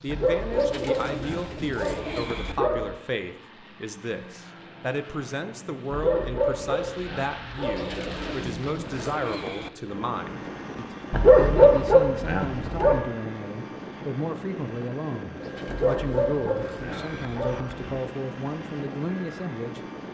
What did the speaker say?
The advantage of the ideal theory over the popular faith is this, that it presents the world in precisely that view which is most desirable to the mind. They may be seen sometimes talking to one another, but more frequently alone, watching the door, which sometimes opens to call forth one from the gloomy assemblage